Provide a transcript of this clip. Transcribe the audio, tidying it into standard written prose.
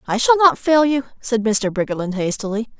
"I shall not fail you," said Mr. Briggerland hastily.